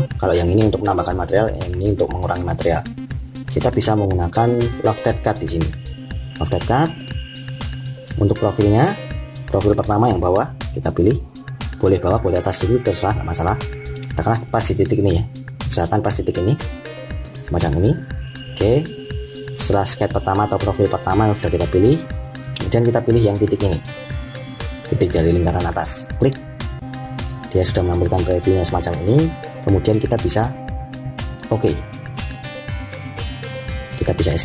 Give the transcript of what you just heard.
Kalau yang ini untuk menambahkan material, ini untuk mengurangi material. Kita bisa menggunakan Loctite Cut di sini. Loctite Cut. Untuk profilnya, profil pertama yang bawah kita pilih. Boleh bawah, boleh atas dulu, terserah, nggak masalah. Tekanlah pas di titik ini ya. Usahakan pas titik ini, semacam ini. Oke. Setelah sketch pertama atau profil pertama sudah kita pilih, kemudian kita pilih yang titik ini, titik dari lingkaran atas. Klik. Dia sudah menampilkan previewnya semacam ini. Kemudian kita bisa oke. Kita bisa